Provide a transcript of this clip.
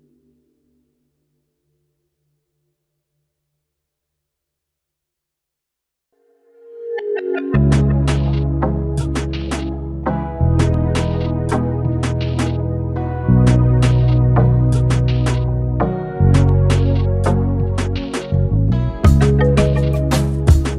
(no speech)